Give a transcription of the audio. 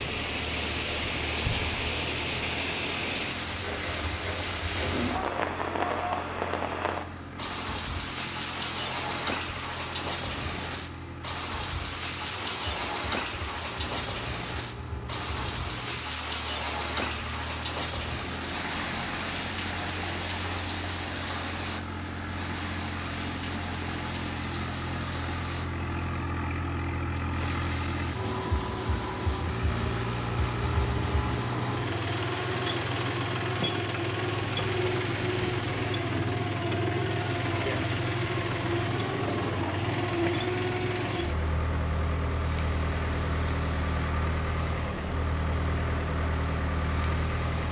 (no speech)